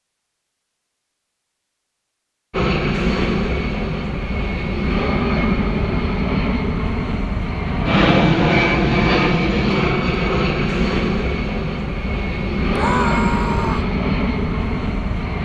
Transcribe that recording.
(no speech)